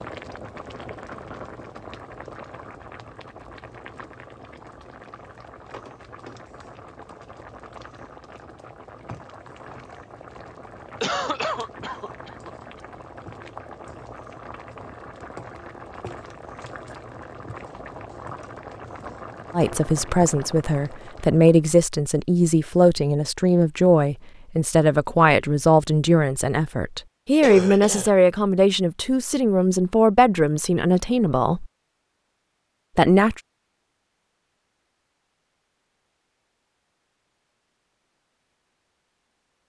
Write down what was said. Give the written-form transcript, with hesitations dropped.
Lights of his presence with her that made existence an easy floating in a stream of joy instead of a quiet, resolved endurance and effort. Here, even a necessary accommodation of 2 sitting rooms and 4 bedrooms seemed unattainable. That natural